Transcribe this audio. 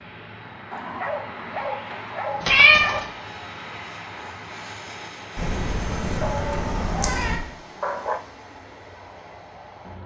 (no speech)